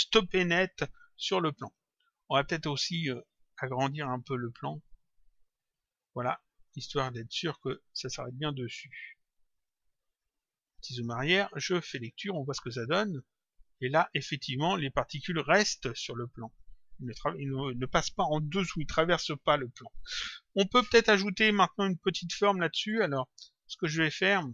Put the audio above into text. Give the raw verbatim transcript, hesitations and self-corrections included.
stopper net sur le plan. On va peut-être aussi euh, agrandir un peu le plan. Voilà, histoire d'être sûr que ça s'arrête bien dessus. Petit zoom arrière, je fais lecture, on voit ce que ça donne. Et là, effectivement, les particules restent sur le plan. Ils ne, ils ne, ne passent pas en dessous, ils ne traversent pas le plan. On peut peut-être ajouter maintenant une petite forme là-dessus. Alors, ce que je vais faire,